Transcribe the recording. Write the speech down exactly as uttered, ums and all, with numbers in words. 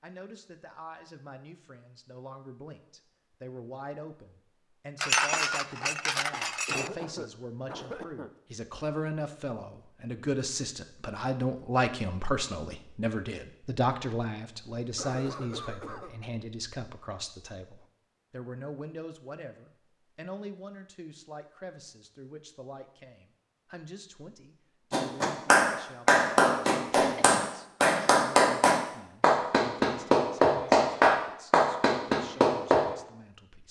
I noticed that the eyes of my new friends no longer blinked. They were wide open, and so far as I could make them out, their faces were much improved. He's a clever enough fellow and a good assistant, but I don't like him personally. Never did. The doctor laughed, laid aside his newspaper, and handed his cup across the table. There were no windows whatever, and only one or two slight crevices through which the light came. I'm just twenty.